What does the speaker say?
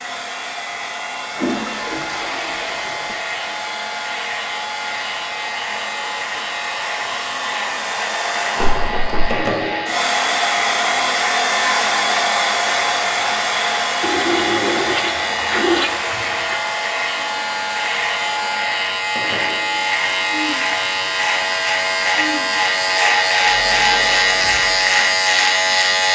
(no speech)